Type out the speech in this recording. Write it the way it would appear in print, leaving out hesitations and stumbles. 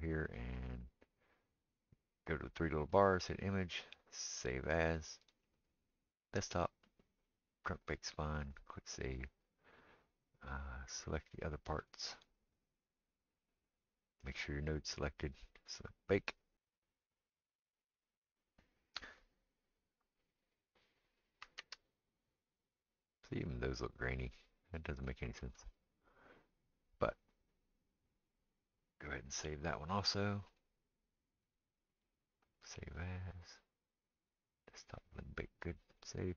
here and go to the 3 little bars, hit image, save as, desktop, trunk bake spine, click save, select the other parts, make sure your node's selected, select bake. See, even those look grainy, that doesn't make any sense. But go ahead and save that one also. Save as, desktop, and bake, good, save.